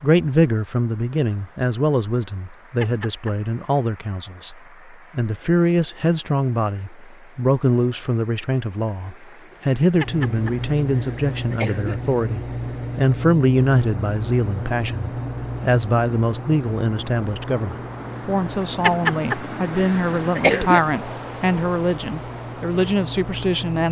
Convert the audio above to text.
Great vigor from the beginning, as well as wisdom, they had displayed in all their counsels; and a furious, headstrong body, broken loose from the restraint of law, had hitherto been retained in subjection under their authority, and firmly united by zeal and passion, as by the most legal and established government. Born so solemnly had been her relentless tyrant, and her religion, the religion of superstition and